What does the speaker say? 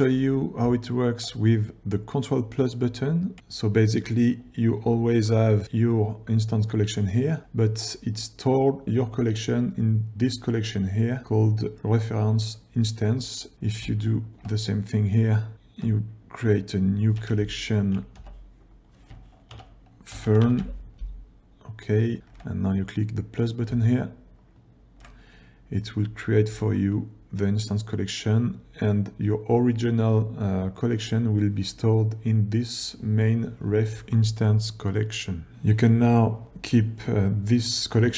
show you how it works with the Control Plus button. So basically you always have your instance collection here, but it stored your collection in this collection here called reference instance. If you do the same thing here, you create a new collection, Fern. Okay, and now you click the plus button here. It will create for you the instance collection, and your original collection will be stored in this main ref instance collection. You can now keep this collection